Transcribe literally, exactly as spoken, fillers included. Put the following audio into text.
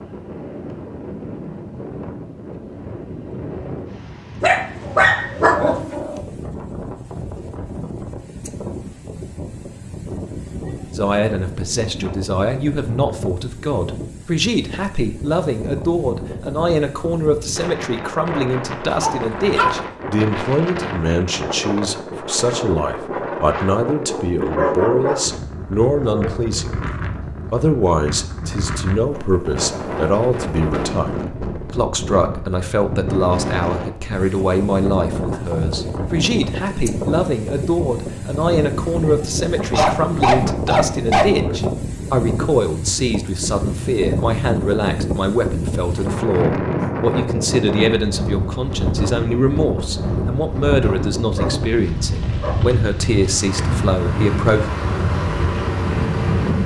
Ziad, and have possessed your desire, you have not thought of God. Brigitte, happy, loving, adored, and I in a corner of the cemetery crumbling into dust in a ditch. The employment a man should choose for such a life ought neither to be laborious nor unpleasing. Otherwise, 'tis to no purpose at all to be retired. Clock struck, and I felt that the last hour had carried away my life with hers. Brigitte, happy, loving, adored, and I in a corner of the cemetery crumbling into dust in a ditch. I recoiled, seized with sudden fear. My hand relaxed, my weapon fell to the floor. What you consider the evidence of your conscience is only remorse, and what murderer does not experience it? When her tears ceased to flow, he approached